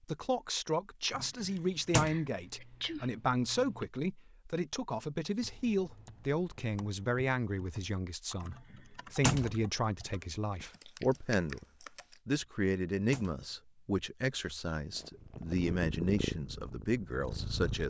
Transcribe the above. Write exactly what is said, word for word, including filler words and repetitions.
The clock struck just as he reached the iron gate, and it banged so quickly that it took off a bit of his heel. The old king was very angry with his youngest son, thinking that he had tried to take his life. Or Pandora. This created enigmas, which exercised the imaginations of the big girls, such as